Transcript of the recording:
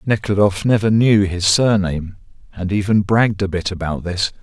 Nekhludoff never knew his surname, and even bragged a bit about this,